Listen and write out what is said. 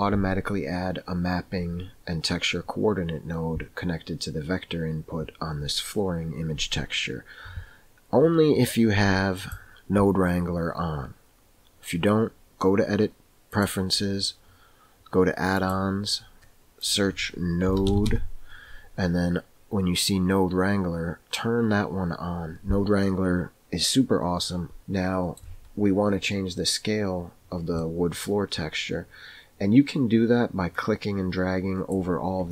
automatically add a mapping and texture coordinate node connected to the vector input on this flooring image texture. Only if you have Node Wrangler on. If you don't, go to Edit Preferences, go to Add-ons, search Node, and then when you see Node Wrangler, turn that one on. Node Wrangler is super awesome. Now we want to change the scale of the wood floor texture, and you can do that by clicking and dragging over all of